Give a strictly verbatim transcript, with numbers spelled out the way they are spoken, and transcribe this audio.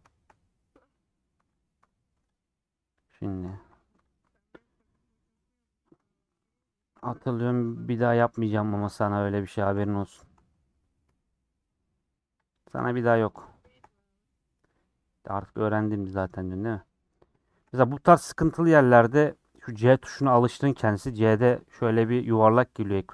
Şimdi hatırlıyorum, bir daha yapmayacağım ama sana öyle bir şey, haberin olsun. Sana bir daha yok. Artık öğrendim zaten dün, değil mi? Mesela bu tarz sıkıntılı yerlerde şu C tuşuna alıştın kendisi. C'de şöyle bir yuvarlak geliyor ekran.